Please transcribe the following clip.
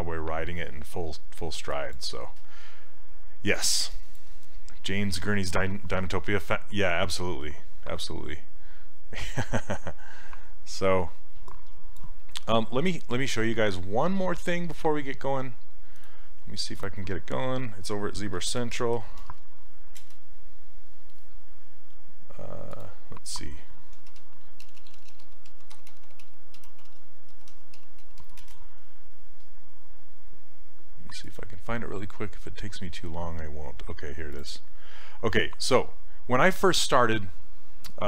we're riding it in full stride. So yes, James Gurney's Dinotopia. Yeah, absolutely. So let me show you guys one more thing before we get going. Let me see if I can get it going. It's over at Zebra Central. Let's see. Let me see if I can find it really quick. If it takes me too long, I won't. Okay, here it is. Okay, so when I first started